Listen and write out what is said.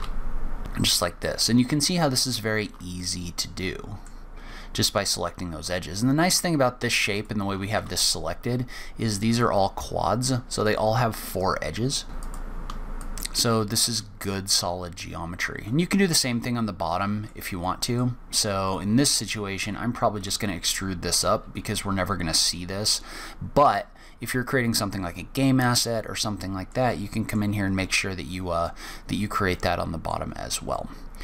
just like this. And you can see how this is very easy to do just by selecting those edges. And the nice thing about this shape and the way we have this selected is these are all quads, so they all have 4 edges. So this is good solid geometry. And you can do the same thing on the bottom if you want to. So in this situation, I'm probably just going to extrude this up because we're never going to see this. But if you're creating something like a game asset or something like that, you can come in here and make sure that you create that on the bottom as well.